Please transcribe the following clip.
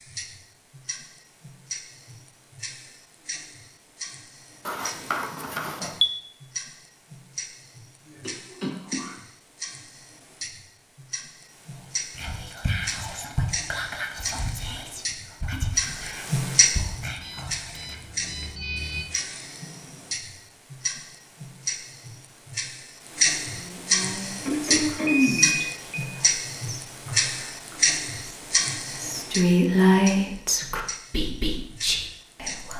Street lights, beep beep,